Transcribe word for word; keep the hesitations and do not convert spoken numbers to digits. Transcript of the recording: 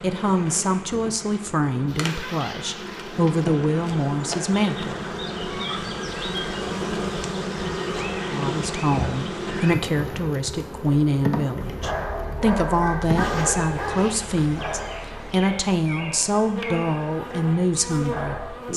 It hung sumptuously framed in plush over the widow Morris's mantel. Modest home in a characteristic Queen Anne village. Think of all that inside a close fence in a town so dull and news hungry.